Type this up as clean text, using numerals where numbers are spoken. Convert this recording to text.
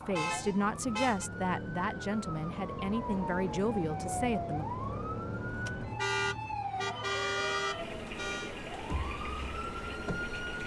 face did not suggest that that gentleman had anything very jovial to say at the moment.